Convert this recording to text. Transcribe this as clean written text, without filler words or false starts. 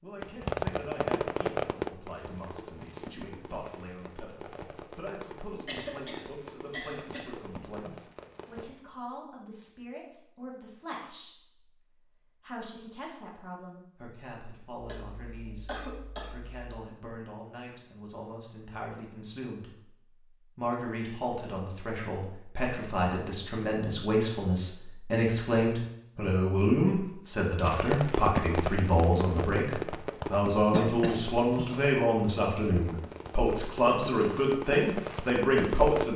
"Well, I can't say that I have either," replied Demosthenes, chewing thoughtfully on a pebble. "But I suppose complaint books are the places for complaints." Was his call of the spirit or of the flesh? How should he test that problem? Her cap had fallen on her knees. Her candle had burned all night and was almost entirely consumed. Marguerite halted on the threshold, petrified at this tremendous wastefulness, and exclaimed, "Hello, William," said the doctor, pocketing 3 balls on the break. "How's our little Swans of Avon this afternoon?" "Poets' clubs are a good thing. They bring poets and